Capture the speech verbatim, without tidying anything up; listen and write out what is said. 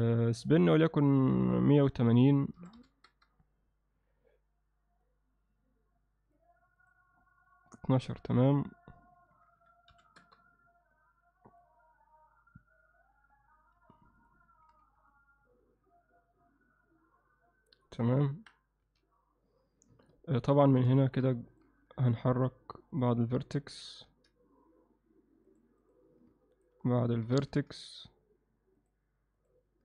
سبن وليكن مية وتمانين. اتناشر تمام. تمام. طبعا من هنا كده هنحرك بعد الفيرتكس بعد الفيرتكس